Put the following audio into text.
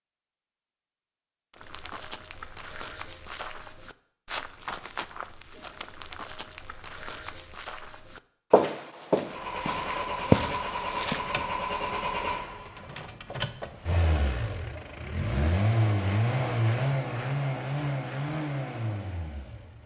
(no speech)